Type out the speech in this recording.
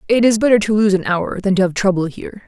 It is better to lose an hour than to have trouble here.